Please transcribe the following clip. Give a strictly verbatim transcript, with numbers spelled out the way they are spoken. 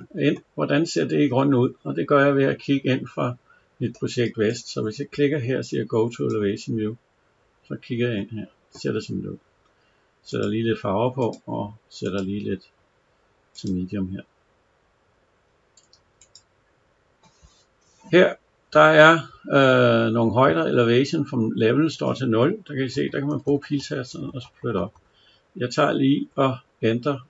ind, hvordan ser det i grunden ud? Og det gør jeg ved at kigge ind fra mit projekt Vest. Så hvis jeg klikker her og siger Go to Elevation View, så kigger jeg ind her. Ser det sådan ud. Sætter lige lidt farver på, og sætter lige lidt til medium her. Her der er øh, nogle højder, elevation from level står til nul. Der kan I se, der kan man bruge piltasterne og flytte op. Jeg tager lige og ændrer